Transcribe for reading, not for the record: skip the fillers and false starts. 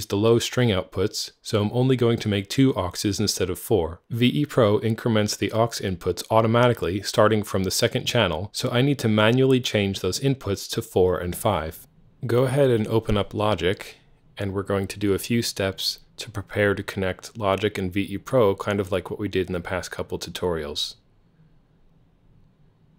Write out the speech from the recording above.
the low string outputs, so I'm only going to make 2 auxes instead of 4. VE Pro increments the aux inputs automatically starting from the second channel, so I need to manually change those inputs to 4 and 5. Go ahead and open up Logic, and we're going to do a few steps to prepare to connect Logic and VE Pro, kind of like what we did in the past couple tutorials.